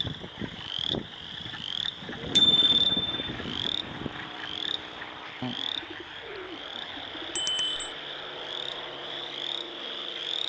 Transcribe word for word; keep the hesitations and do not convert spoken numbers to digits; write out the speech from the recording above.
(no speech)